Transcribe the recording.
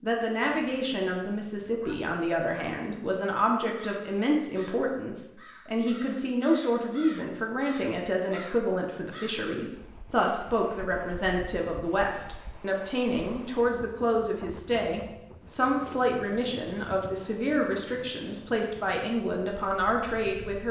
That the navigation of the Mississippi, on the other hand, was an object of immense importance, and he could see no sort of reason for granting it as an equivalent for the fisheries. Thus spoke the representative of the West, in obtaining, towards the close of his stay, some slight remission of the severe restrictions placed by England upon our trade with her